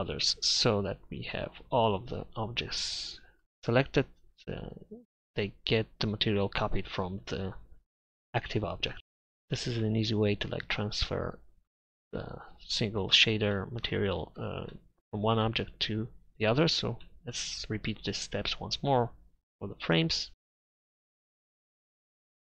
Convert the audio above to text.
others, so that we have all of the objects selected. They get the material copied from the active object. This is an easy way to transfer the single shader material from one object to the other. So let's repeat these steps once more for the frames.